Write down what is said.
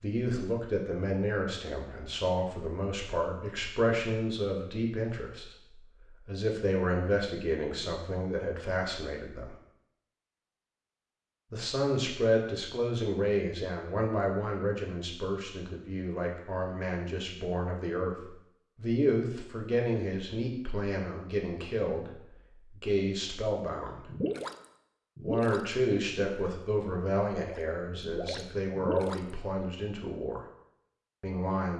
The youth looked at the men nearest him and saw, for the most part, expressions of deep interest, as if they were investigating something that had fascinated them. The sun spread disclosing rays, and one by one regiments burst into view like armed men just born of the earth. The youth, forgetting his neat plan of getting killed, gazed spellbound. One or two stepped with overvaliant airs, as if they were already plunged into war, leaving lines